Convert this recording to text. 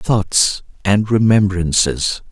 thoughts and remembrances.